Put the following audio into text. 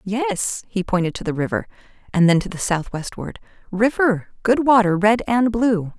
"Yes," he pointed to the river, and then to the southwestward. "River, good water, red and blue."